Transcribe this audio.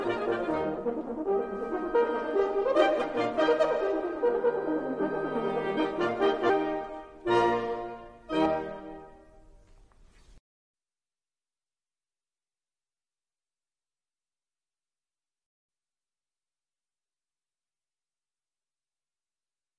(no speech)